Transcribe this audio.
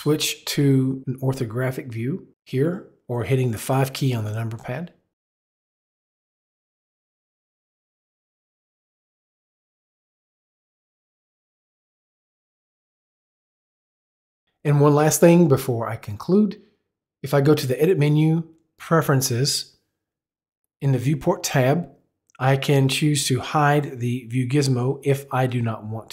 switch to an orthographic view here, or hitting the 5 key on the number pad. And one last thing before I conclude, if I go to the Edit menu, Preferences, in the Viewport tab, I can choose to hide the View Gizmo if I do not want